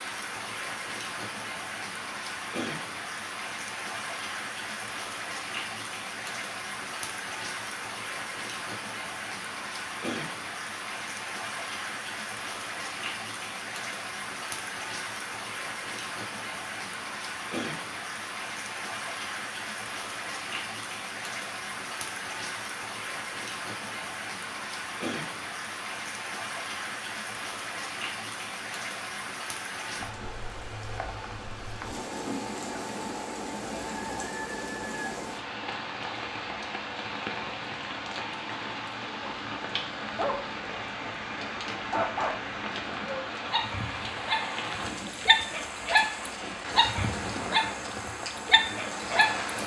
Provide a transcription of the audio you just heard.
(no speech)